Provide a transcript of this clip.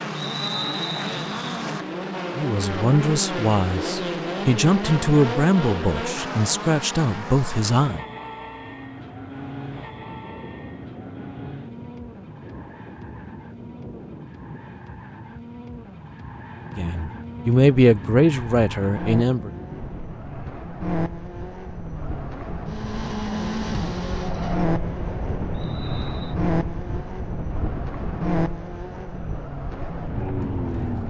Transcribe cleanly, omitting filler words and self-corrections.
He was wondrous wise. He jumped into a bramble bush and scratched out both his eyes. You may be a great writer in Ember.